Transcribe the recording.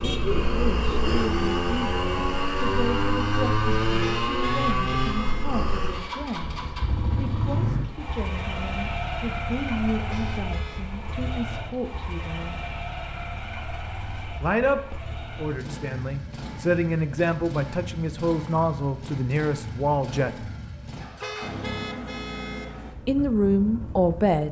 Request the gentleman to bring you a Dalton to escort you there." "Light up!" ordered Stanley, setting an example by touching his hose nozzle to the nearest wall jet. In the room or bed